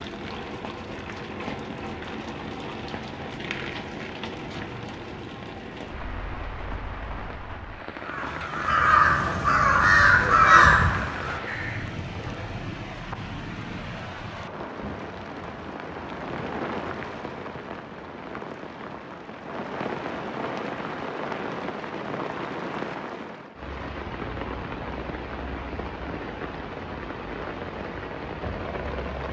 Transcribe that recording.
(no speech)